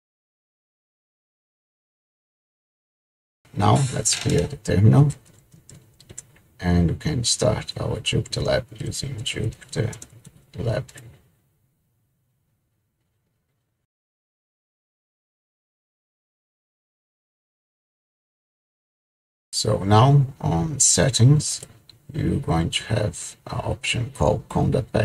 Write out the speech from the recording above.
Now let's clear the terminal, and we can start our JupyterLab using JupyterLab. So now on settings, you're going to have an option called conda package.